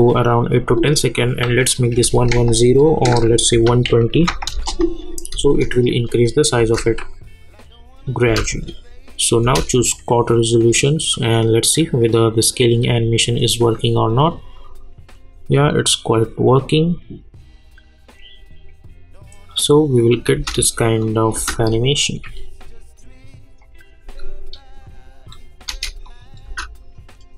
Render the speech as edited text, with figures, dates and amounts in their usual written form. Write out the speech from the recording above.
around 8 to 10 seconds, and let's make this 110 or let's say 120. So it will increase the size of it gradually. So now choose quad resolutions, and let's see whether the scaling animation is working or not. Yeah, it's quite working. So we will get this kind of animation.